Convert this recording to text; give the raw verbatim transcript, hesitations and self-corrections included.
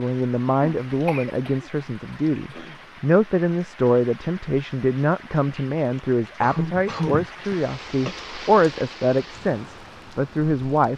in the mind of the woman against her sense of duty. Note that in this story, the temptation did not come to man through his appetite or his curiosity or his aesthetic sense, but through his wife,